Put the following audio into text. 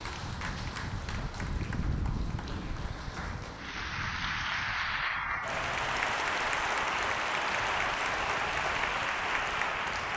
(no speech)